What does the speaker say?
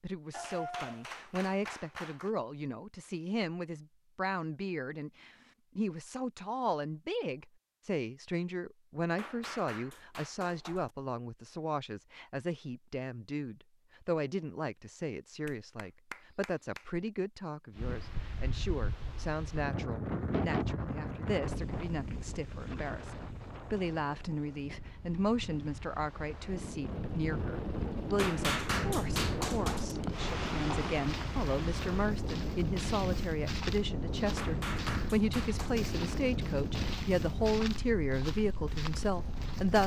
But it was so funny when I expected a girl, to see him with his brown beard, and he was so tall and big. Say, stranger, when I first saw you, I sized you up along with the Swashes as a heap damn dude, though I didn't like to say it serious-like. But that's a pretty good talk of yours, and sure, sounds natural. Naturally, after this, there could be nothing stiff or embarrassing. Billy laughed in relief and motioned Mr. Arkwright to a seat near her. William said, of course, and shook hands again, followed Mr. Marston in his solitary expedition to Chester. When he took his place in the stagecoach, he had the whole interior of the vehicle to himself, and thus